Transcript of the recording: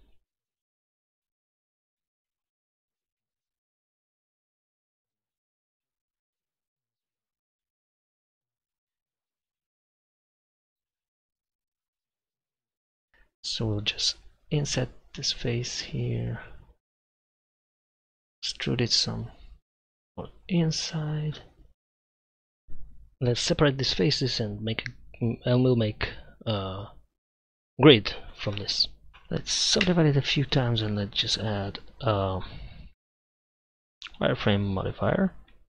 So we'll just inset this face here, extrude it some more inside. Let's separate these faces and we'll make a grid from this. Let's subdivide it a few times and let's just add a wireframe modifier.